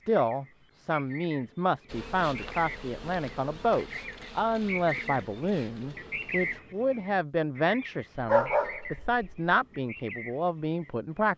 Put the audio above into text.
Still, some means must be found to cross the Atlantic on a boat, unless by balloon, which would have been venturesome, besides not being capable of being put in practice.